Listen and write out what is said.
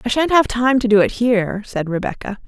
"I shan't have time to do it here," said Rebecca.